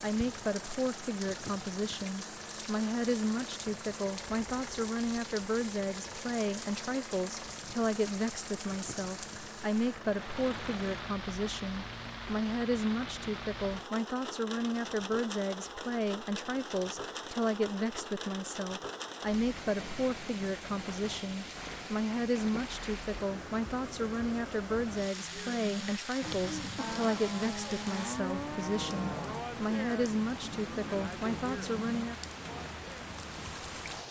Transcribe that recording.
I make but a poor figure at composition. My head is much too fickle, my thoughts are running after birds' eggs, play, and trifles, till I get vexed with myself. I make but a poor figure at composition. My head is much too fickle, my thoughts are running after birds' eggs, play, and trifles, till I get vexed with myself. I make but a poor figure at composition. My head is much too fickle, my thoughts are running after birds' eggs, play, and trifles, till I get vexed with myself. Position. My head is much too fickle, my thoughts are running after